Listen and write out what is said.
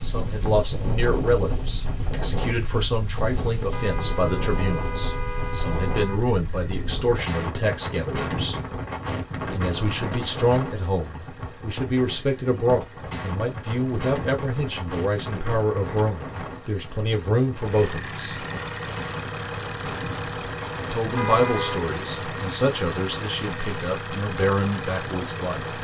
Some had lost near relatives, executed for some trifling offense by the tribunals. Some had been ruined by the extortion of the tax gatherers. And as we should be strong at home, we should be respected abroad, and might view without apprehension the rising power of Rome. There's plenty of room for both of us. I told them Bible stories, and such others as she had picked up in her barren backwoods life.